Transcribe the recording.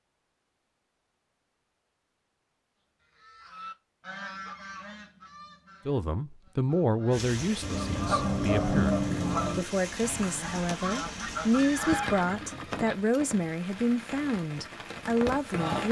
Fill them, the more will their uselessness be apparent. Before Christmas, however, news was brought that Rosemary had been found, a lovely